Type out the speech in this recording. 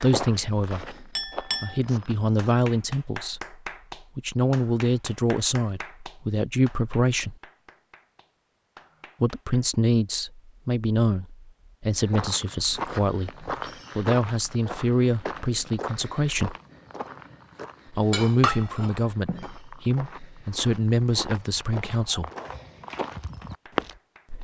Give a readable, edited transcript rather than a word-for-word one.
Those things, however, are hidden behind the veil in temples, which no one will dare to draw aside without due preparation. What the prince needs may be known, answered Mentezufis quietly, for thou hast the inferior priestly consecration. I will remove him from the government, him and certain members of the Supreme Council.